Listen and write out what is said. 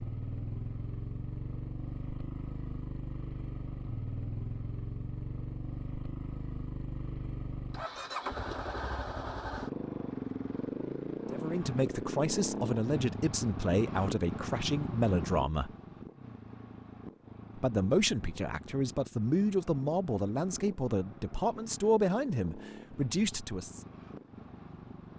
Endeavouring to make the crisis of an alleged Ibsen play out of a crashing melodrama. But the motion picture actor is but the mood of the mob or the landscape or the department store behind him, reduced to a